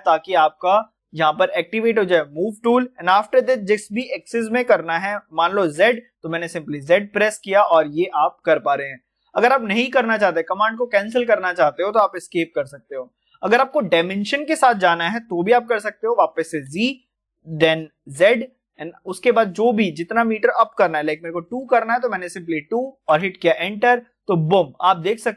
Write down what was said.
ताकि आपका यहाँ पर एक्टिवेट हो जाए move tool. And after that जिस भी एक्सिस में करना है, मान लो Z, तो मैंने सिंपली Z प्रेस किया और ये आप कर पा रहे हैं। अगर आप नहीं करना चाहते, कमांड को कैंसिल करना चाहते हो, तो आप एस्केप कर सकते हो। अगर आपको डायमेंशन के साथ जाना है तो भी आप कर सकते हो, वापस से Z देन Z एंड उसके बाद जो भी जितना मीटर अप करना है, लाइक मेरे को 2 करना है तो मैंने सिंपली 2 और हिट किया एंटर, तो बूम आप देख सकते